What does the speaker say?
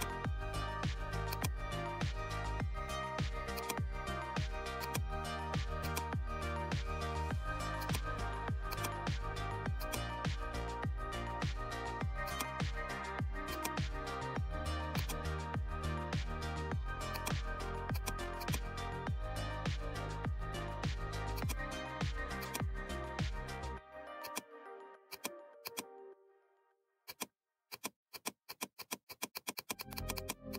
(no speech)